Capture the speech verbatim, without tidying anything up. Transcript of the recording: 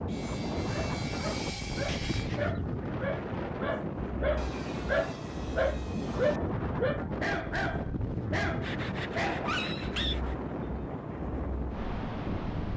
(no speech)